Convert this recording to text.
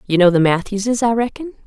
You know the Matthewses, I reckon?